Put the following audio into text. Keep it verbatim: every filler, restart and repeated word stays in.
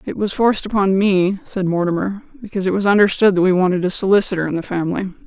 "It was forced upon me," said Mortimer, "because it was understood that we wanted a solicitor in the family.